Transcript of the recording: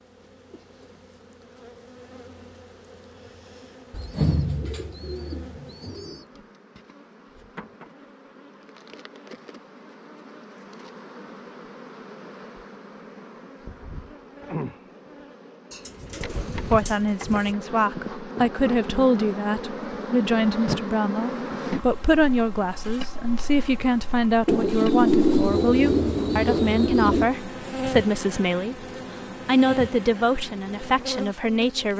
Forth on his morning's walk. "I could have told you that," rejoined Mr. Brownlow. "But put on your glasses, and see if you can't find out what you are wanted for, will you?" "Heart of man can offer," said Mrs. Maylie. "I know that the devotion and affection of her nature